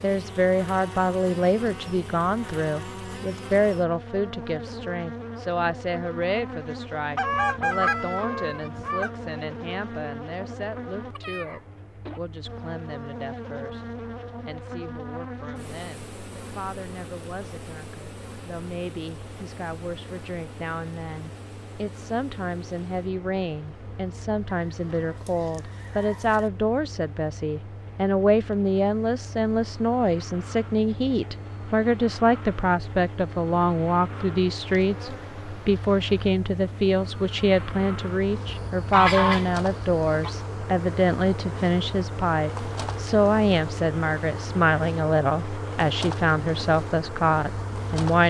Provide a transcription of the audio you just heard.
There's very hard bodily labor to be gone through, with very little food to give strength. So I say hooray for the strike, and let Thornton and Slickson and Hampa and their set look to it. We'll just clem them to death first, and see who'll work for him then. Father never was a drunkard, though maybe he's got worse for drink now and then. It's sometimes in heavy rain, and sometimes in bitter cold, but it's out of doors, said Bessie, and away from the endless noise and sickening heat. Margaret disliked the prospect of a long walk through these streets before she came to the fields which she had planned to reach. Her father went out of doors, evidently to finish his pipe. So I am, said Margaret, smiling a little, as she found herself thus caught. And why